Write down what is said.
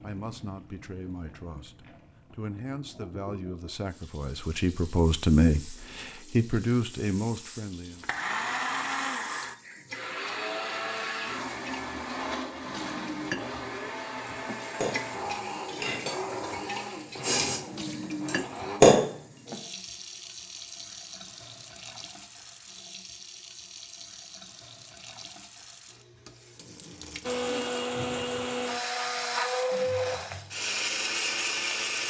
I must not betray my trust. To enhance the value of the sacrifice which he proposed to make, he produced a most friendly